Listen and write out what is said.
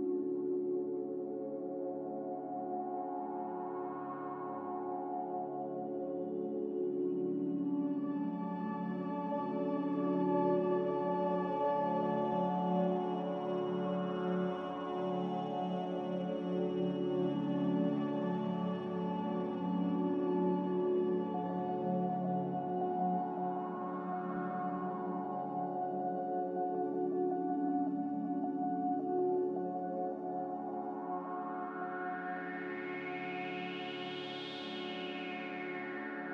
(no speech)